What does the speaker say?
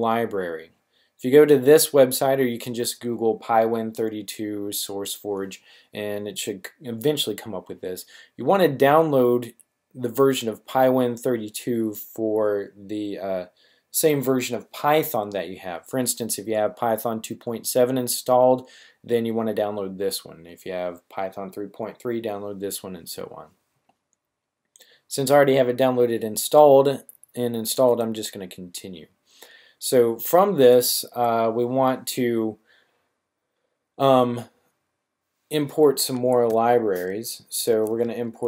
library. If you go to this website, or you can just Google PyWin32 SourceForge, and it should eventually come up with this. You want to download the version of PyWin32 for the same version of Python that you have. For instance, if you have Python 2.7 installed, then you want to download this one. If you have Python 3.3, download this one, and so on. Since I already have it downloaded and installed, I'm just going to continue. So from this, we want to import some more libraries. So we're going to import